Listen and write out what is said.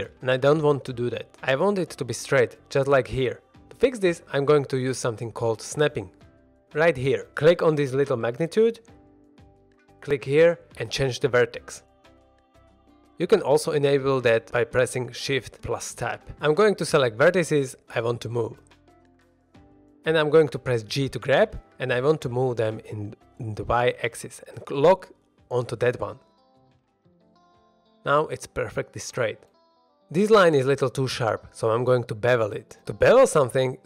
And I don't want to do that. I want it to be straight, just like here. To fix this, I'm going to use something called snapping. Right here, click on this little magnitude, click here and change the vertex. You can also enable that by pressing Shift plus Tab. I'm going to select vertices I want to move. And I'm going to press G to grab, and I want to move them in the Y-axis and lock onto that one. Now it's perfectly straight. This line is a little too sharp, so I'm going to bevel it. To bevel something,